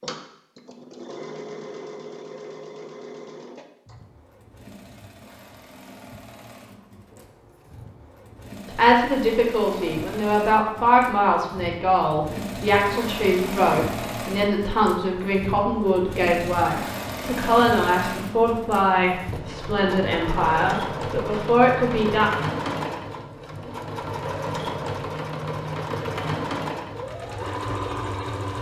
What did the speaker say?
As for the difficulty, when they were about 5 miles from their goal, the axle trees broke, and then the tons of green cottonwood gave way to colonise and fortify a splendid empire. But before it could be done,